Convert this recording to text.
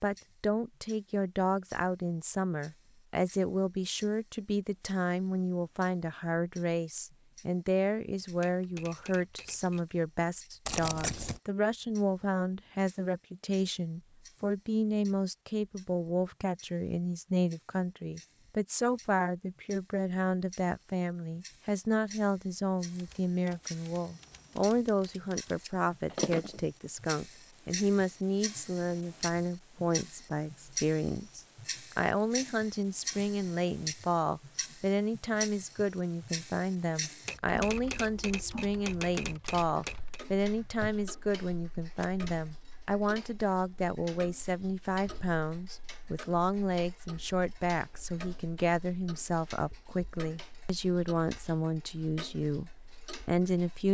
But don't take your dogs out in summer, as it will be sure to be the time when you will find a hard race, and there is where you will hurt some of your best dogs. The Russian Wolfhound has a reputation for being a most capable wolf catcher in his native country, but so far the purebred hound of that family has not held his own with the American wolf. Only those who hunt for profit care to take the skunk, and he must needs learn the finer points by experience. I only hunt in spring and late in fall, but any time is good when you can find them. I want a dog that will weigh 75 pounds, with long legs and short back so he can gather himself up quickly, as you would want someone to use you, and in a few